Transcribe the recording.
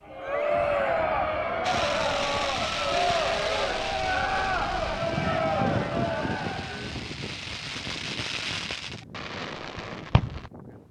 (no speech)